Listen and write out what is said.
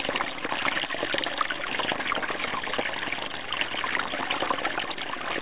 (no speech)